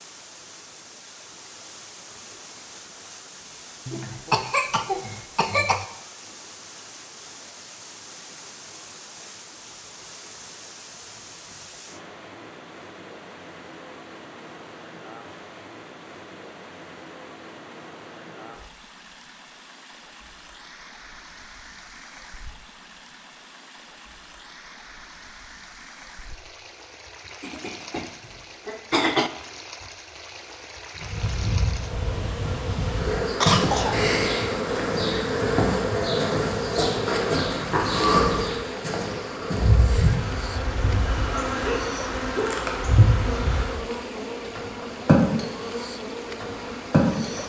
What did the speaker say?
(no speech)